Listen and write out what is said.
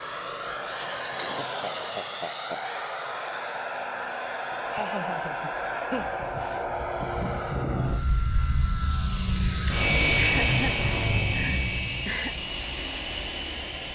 (no speech)